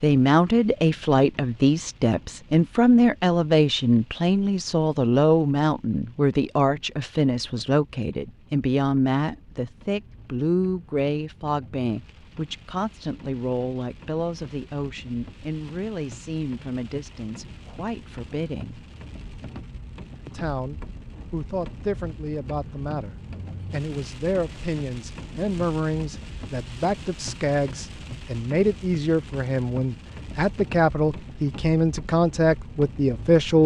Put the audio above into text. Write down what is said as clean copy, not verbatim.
They mounted a flight of these steps, and from their elevation plainly saw the low mountain where the Arch of Phinis was located, and beyond that the thick blue-gray fog bank, which constantly roll like billows of the ocean and really seemed from a distance quite forbidding. Town, who thought differently about the matter, and it was their opinions and murmurings that backed up Skaggs and made it easier for him when, at the capital, he came into contact with the official